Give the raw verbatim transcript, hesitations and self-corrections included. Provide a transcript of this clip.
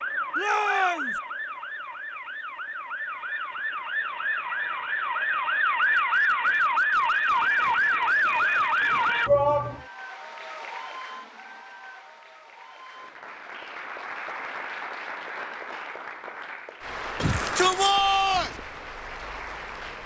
Yes! Come on!